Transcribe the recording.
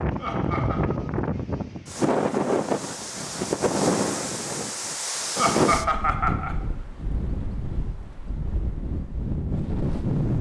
(no speech)